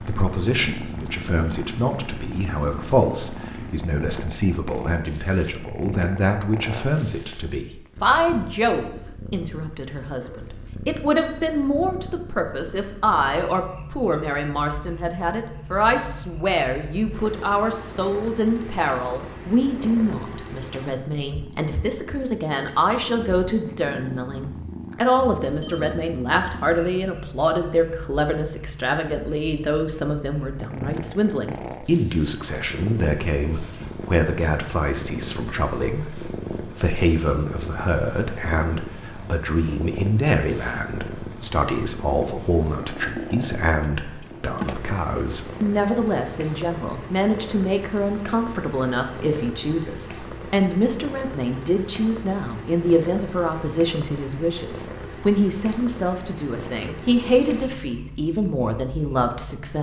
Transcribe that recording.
The proposition, which affirms it not to be, however false, is no less conceivable and intelligible than that which affirms it to be. By Jove, interrupted her husband, it would have been more to the purpose if I or poor Mary Marston had had it, for I swear you put our souls in peril. We do not, Mr. Redmain, and if this occurs again, I shall go to Durnmelling. At all of them, Mr. Redmain laughed heartily and applauded their cleverness extravagantly, though some of them were downright swindling. In due succession there came Where the Gadflies Cease from Troubling, The Haven of the Herd, and A Dream in Dairyland, studies of walnut trees and dun cows. Nevertheless, in general, managed to make her uncomfortable enough if he chooses. And Mr. Redmain did choose now, in the event of her opposition to his wishes. When he set himself to do a thing, he hated defeat even more than he loved success.